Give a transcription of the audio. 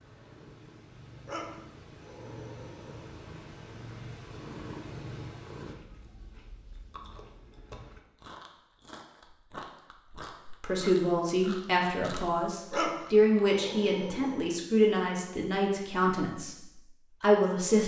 pursued Wolsey, after a pause, during which he intently scrutinized the knight's countenance. "I will assist